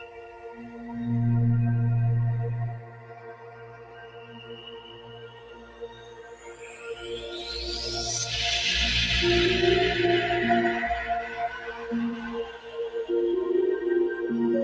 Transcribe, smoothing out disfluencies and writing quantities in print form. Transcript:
(no speech)